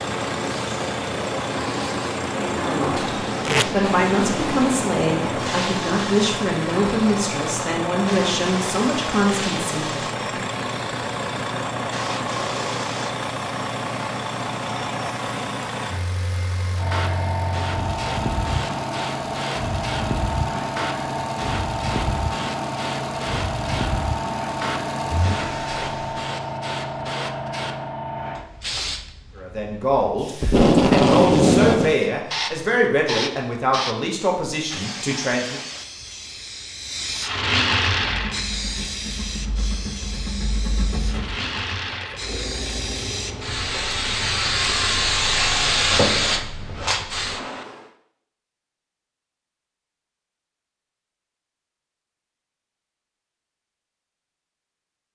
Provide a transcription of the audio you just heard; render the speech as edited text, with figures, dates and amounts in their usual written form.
But if I must become a slave, I could not wish for a nobler mistress than one who has shown so much constancy. Than gold, and gold is so fair as very readily and without the least opposition to transmit.